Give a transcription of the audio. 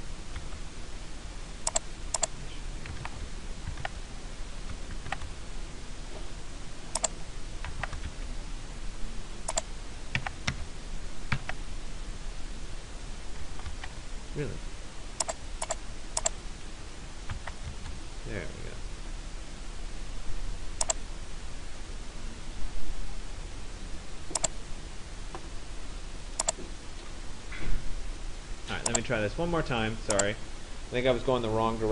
Really? There we go. Alright, let me try this one more time. Sorry. I think I was going the wrong direction.